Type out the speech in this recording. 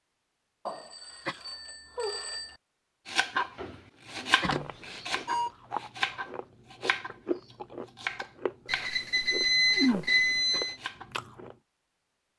(no speech)